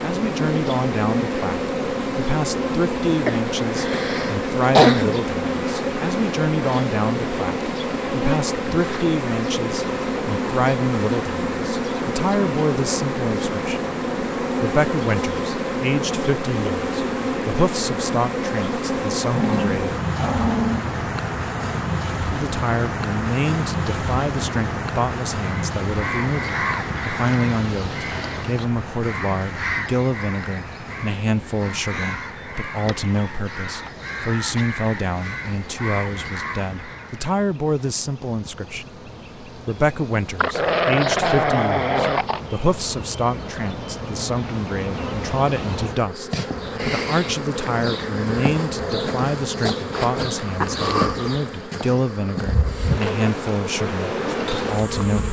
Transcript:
As we journeyed on down the Platte, we passed thrifty ranches and thriving little towns. As we journeyed on down the Platte, we passed thrifty ranches and thriving little towns. The tire bore this simple inscription: Rebecca Winters, aged 50 years. The hoofs of stock tramps, the sun engraved. The tire remained to defy the strength of thoughtless hands that would have removed it. It finally unyoked, gave him a quart of lard, a gill of vinegar, and a handful of sugar, but all to no purpose, for he soon fell down, and in 2 hours was dead. The tire bore this simple inscription: Rebecca Winters, aged 50 years. The hoofs of stock tramped the sunken grave and trod it into dust, but the arch of the tire remained to defy the strength of thoughtless hands that would have removed it. A gill of vinegar and a handful of sugar, but all to no purpose.